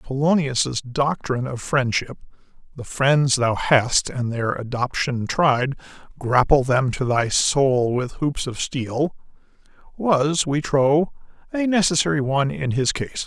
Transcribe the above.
Polonius's doctrine of friendship, the friends thou hast and their adoption tried, grapple them to thy soul with hoops of steel, was, we trow, a necessary one in his case.